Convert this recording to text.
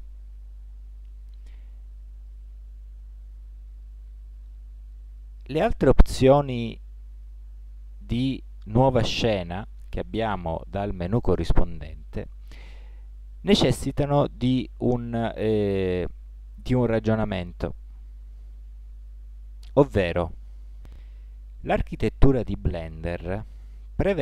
Le altre opzioni di nuova scena che abbiamo dal menu corrispondente necessitano di un ragionamento, ovvero l'architettura di Blender